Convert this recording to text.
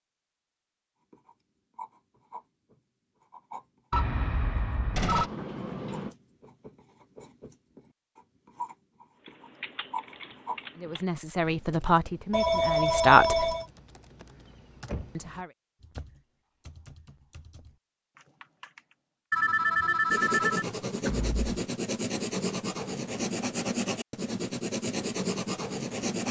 It was necessary for the party to make an early start and to hurry.